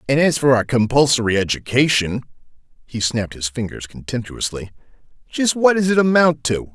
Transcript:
And as for our compulsory education," he snapped his fingers contemptuously, "just what does it amount to?